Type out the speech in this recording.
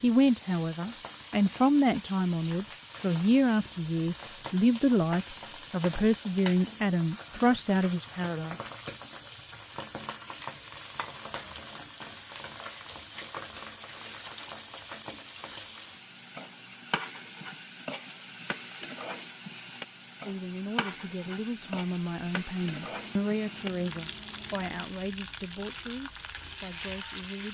He went, however, and from that time onward, for year after year, lived the life of a persevering Adam thrust out of his paradise. Even in order to get a little time on my own payment. Maria Theresa, by outrageous debauchery, by gross irreligion,